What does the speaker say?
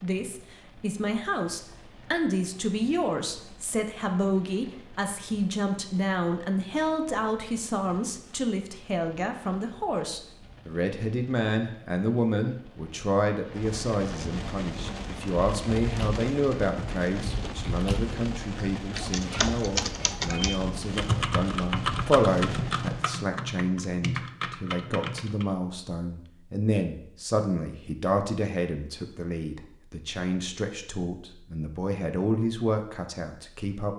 This is my house, and this to be yours, said Havogi as he jumped down and held out his arms to lift Helga from the horse. The red-headed man and the woman were tried at the assizes and punished. If you ask me how they knew about the caves, which none of the country people seem to know of, I can only answer that I don't know. Followed at the slack chain's end till they got to the milestone, and then, suddenly, he darted ahead and took the lead. The chain stretched taut, and the boy had all his work cut out to keep up